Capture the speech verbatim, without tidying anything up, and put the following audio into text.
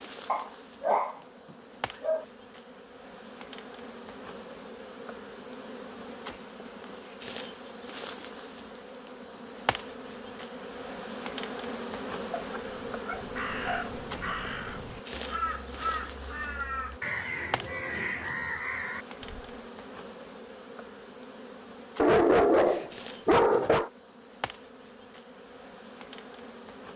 (no speech)